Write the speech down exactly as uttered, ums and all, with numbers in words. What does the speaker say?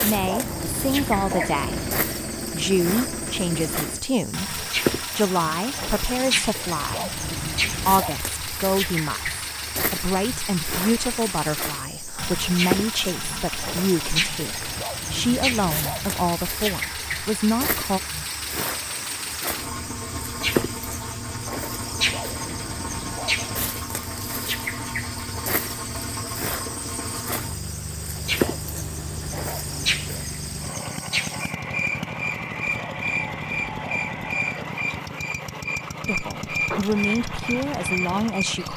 May sings all the day. June changes his tune. July prepares to fly. August, go he must, a bright and beautiful butterfly, which many chase but few can take. She alone of all the four was not called. Who remained pure as long as she could.